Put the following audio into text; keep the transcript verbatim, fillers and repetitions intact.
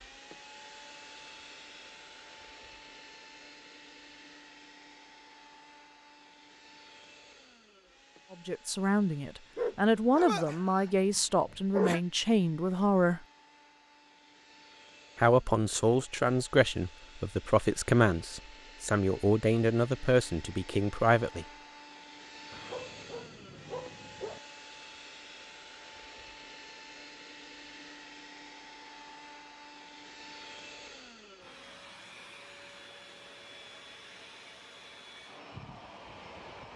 Objects surrounding it, and at one of them my gaze stopped and remained chained with horror. How upon Saul's transgression of the prophet's commands, Samuel ordained another person to be king privately.